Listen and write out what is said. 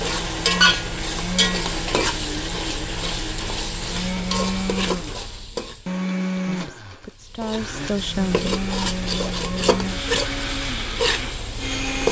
But stars still shine.